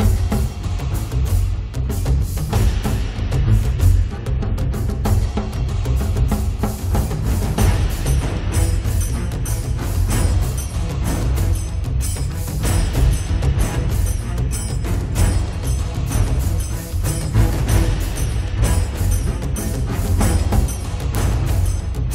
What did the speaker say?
(no speech)